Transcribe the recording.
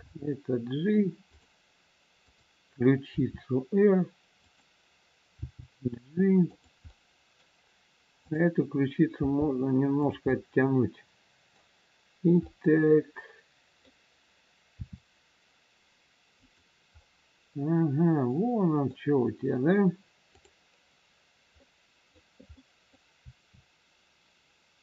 Это G, ключицу R, G. Эту ключицу можно немножко оттянуть. Итак. Ага, вон он что у тебя, да?